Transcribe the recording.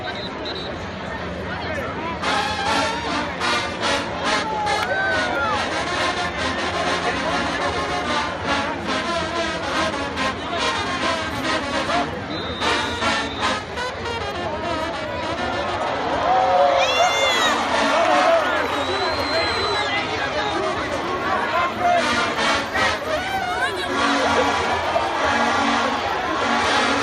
(no speech)